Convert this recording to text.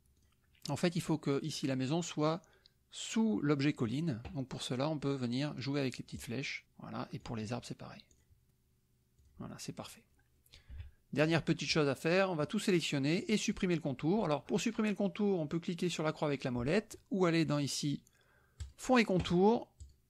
En fait, il faut que ici la maison soit sous l'objet colline. Donc pour cela, on peut venir jouer avec les petites flèches. Voilà, et pour les arbres, c'est pareil. Voilà, c'est parfait. Dernière petite chose à faire, on va tout sélectionner et supprimer le contour. Alors pour supprimer le contour, on peut cliquer sur la croix avec la molette, ou aller dans ici, fond et contour,